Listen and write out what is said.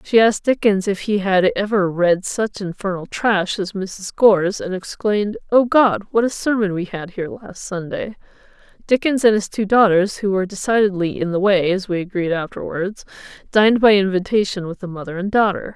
She asked Dickens if he had ever read such infernal trash as Mrs. Gore's, and exclaimed, "Oh God, what a sermon we had here last Sunday." Dickens and his 2 daughters, who were decidedly in the way, as we agreed afterwards, dined by invitation with the mother and daughter.